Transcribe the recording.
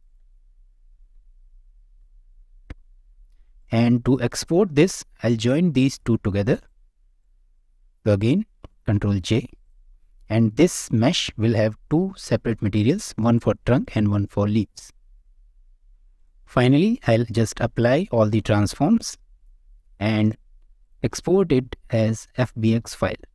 And to export this, I'll join these two together. So again, Ctrl J. And this mesh will have two separate materials, one for trunk and one for leaves. Finally, I'll just apply all the transforms and export it as FBX file.